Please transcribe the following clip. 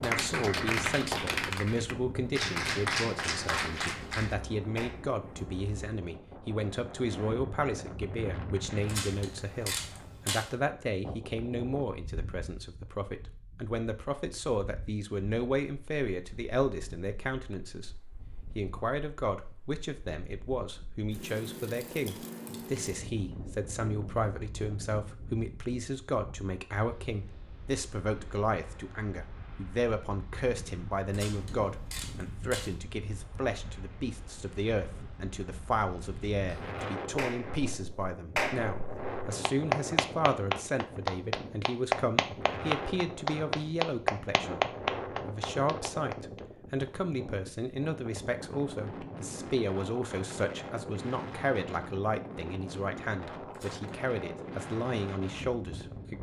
Now Saul, being sensible of the miserable conditions he had brought himself into, and that he had made God to be his enemy, he went up to his royal palace at Gibeah, which name denotes a hill. And after that day he came no more into the presence of the prophet. And when the prophet saw that these were no way inferior to the eldest in their countenances, he inquired of God which of them it was whom he chose for their king. This is he, said Samuel privately to himself, whom it pleases God to make our king. This provoked Goliath to anger, who thereupon cursed him by the name of God, and threatened to give his flesh to the beasts of the earth, and to the fowls of the air, to be torn in pieces by them. Now, as soon as his father had sent for David, and he was come, he appeared to be of a yellow complexion, of a sharp sight, and a comely person in other respects also. His spear was also such as was not carried like a light thing in his right hand, but he carried it as lying on his shoulders,